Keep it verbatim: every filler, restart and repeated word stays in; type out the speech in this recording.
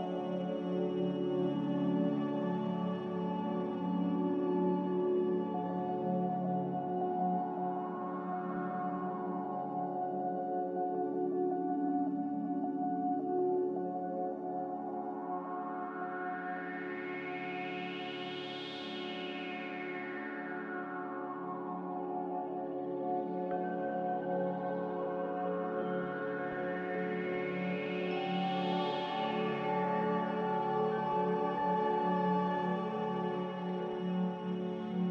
(no speech)